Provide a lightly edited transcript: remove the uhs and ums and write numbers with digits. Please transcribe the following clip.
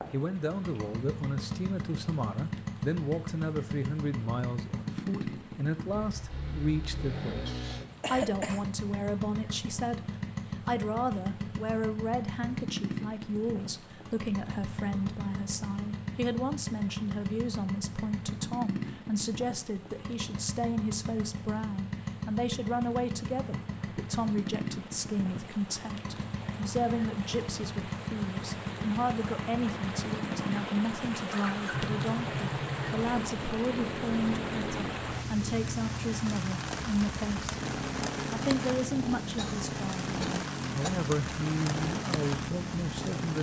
He went down the road on a steamer to Samara, then walked another 300 miles on foot, and at last reached the place. "I don't want to wear a bonnet," she said. "I'd rather wear a red handkerchief like yours," looking at her friend by her side. He had once mentioned her views on this point to Tom, and suggested that he should stain his face brown, and they should run away together, but Tom rejected the scheme with contempt, observing that gypsies were thieves, and hardly got anything to eat, and had nothing to drive but a donkey. "The lad's a horrible horned critter, and takes after his mother in the face. I think there isn't much of his father in him." However, he now felt more certain than